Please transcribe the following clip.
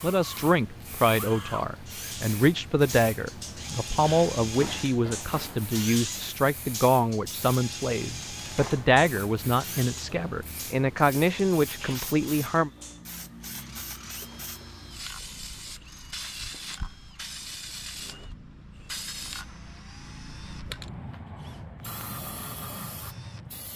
"Let us drink," cried O-Tar, and reached for the dagger, the pommel of which he was accustomed to use to strike the gong which summoned slaves. But the dagger was not in its scabbard. In a cognition which completely